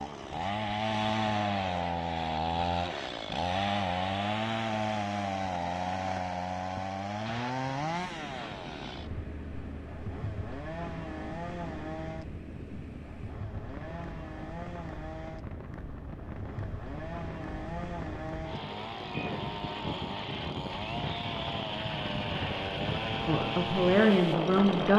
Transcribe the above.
A Polarian roams